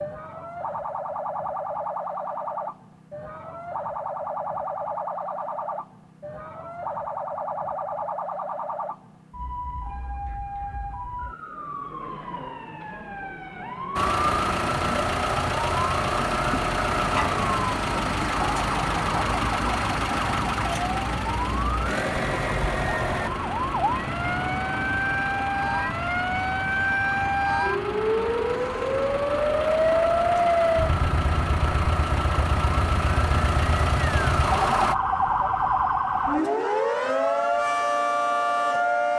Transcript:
(no speech)